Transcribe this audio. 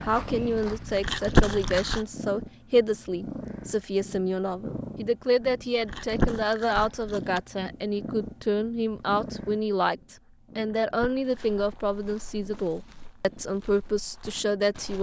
How can you undertake such obligations so heedlessly, Sofia Semyonova? He declared that he had taken the other out of the gutter and he could turn him out when he liked, and that only the finger of Providence sees it all. That on purpose to show that he